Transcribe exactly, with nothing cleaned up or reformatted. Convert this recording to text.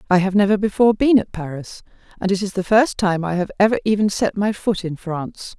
I have never before been at Paris, and it is the first time I have ever even set my foot in France.